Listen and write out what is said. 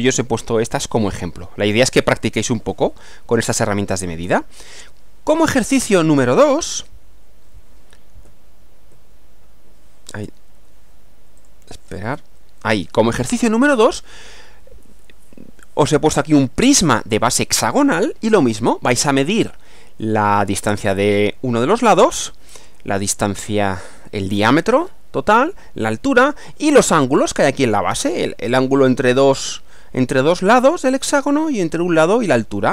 Yo os he puesto estas como ejemplo. La idea es que practiquéis un poco con estas herramientas de medida. Como ejercicio número 2... Como ejercicio número 2, os he puesto aquí un prisma de base hexagonal, y lo mismo, vais a medir la distancia de uno de los lados, la distancia, el diámetro total, la altura, y los ángulos que hay aquí en la base, el ángulo entre dos lados del hexágono, y entre un lado y la altura.